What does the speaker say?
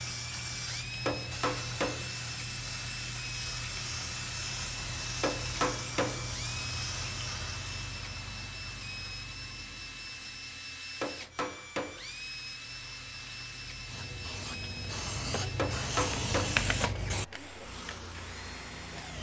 (no speech)